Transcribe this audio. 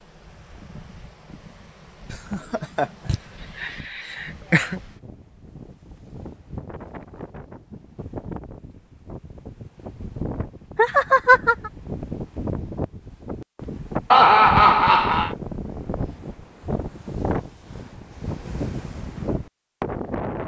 (no speech)